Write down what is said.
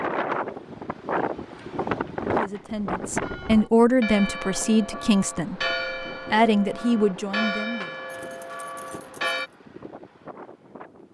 his attendants and ordered them to proceed to Kingston, adding that he would join them there.